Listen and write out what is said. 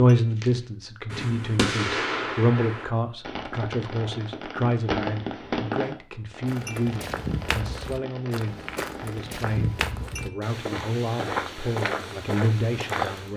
Noise in the distance had continued to increase. The rumble of carts, the clatter of horses, the cries of men, a great confused rumour, and swelling on the wind, it was plain the rout of the whole army was pouring like inundation down the road.